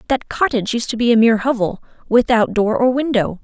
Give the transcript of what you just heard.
That cottage used to be a mere hovel, with outdoor or window.